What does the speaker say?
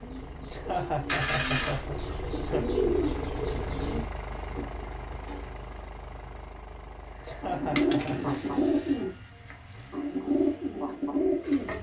(no speech)